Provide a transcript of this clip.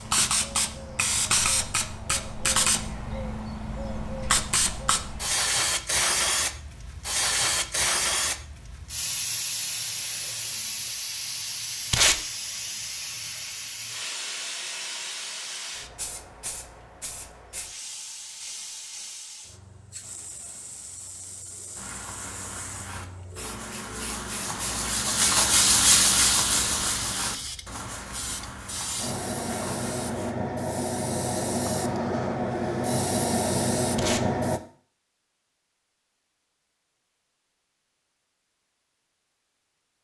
(no speech)